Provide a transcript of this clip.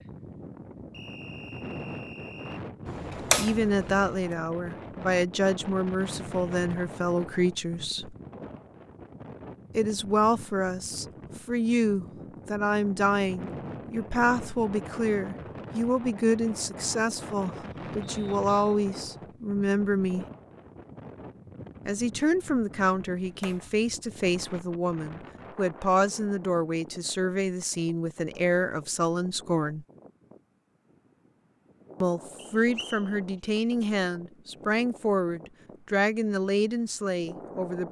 even at that late hour, by a judge more merciful than her fellow creatures. It is well for us, for you, that I am dying. Your path will be clear. You will be good and successful, but you will always remember me. As he turned from the counter, he came face to face with a woman who had paused in the doorway to survey the scene with an air of sullen scorn. Freed from her detaining hand, sprang forward, dragging the laden sleigh over the